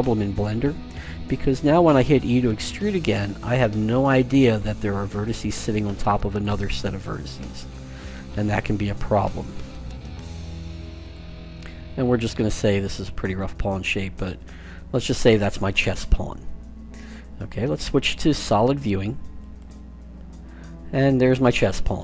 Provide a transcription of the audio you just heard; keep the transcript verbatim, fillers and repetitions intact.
problem in Blender, because now when I hit E to extrude again, I have no idea that there are vertices sitting on top of another set of vertices, and that can be a problem. And we're just going to say this is a pretty rough pawn shape, but let's just say that's my chess pawn. Okay, let's switch to solid viewing, and there's my chess pawn.